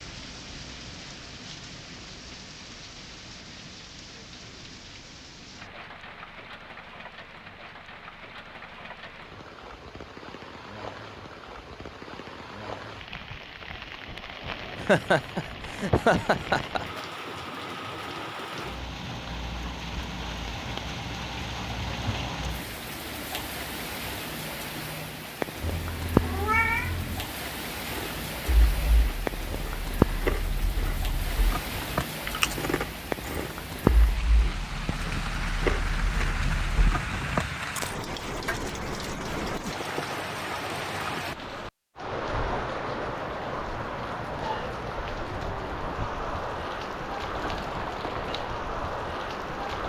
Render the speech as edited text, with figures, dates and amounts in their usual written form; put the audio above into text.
(no speech)